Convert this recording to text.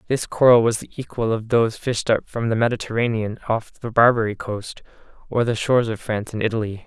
This coral was the equal of those fished up from the Mediterranean off the Barbary coast or the shores of France and Italy.